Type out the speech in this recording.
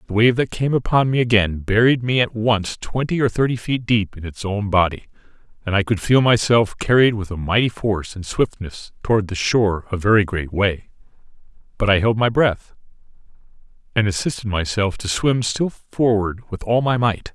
The wave that came upon me again buried me at once 20 or 30 feet deep in its own body, and I could feel myself carried with a mighty force and swiftness toward the shore a very great way. But I held my breath, and assisted myself to swim still forward with all my might.